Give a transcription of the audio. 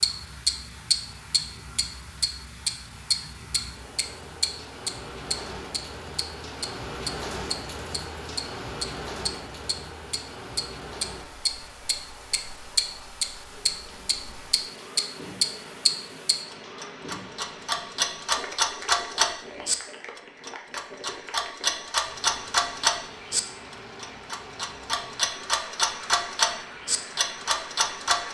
(no speech)